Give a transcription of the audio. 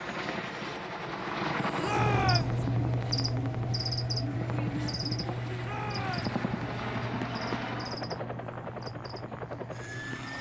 (no speech)